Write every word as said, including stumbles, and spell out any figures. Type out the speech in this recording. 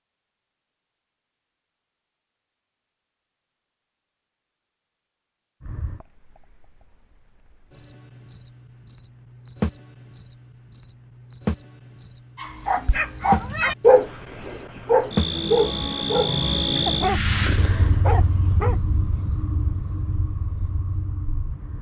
(no speech)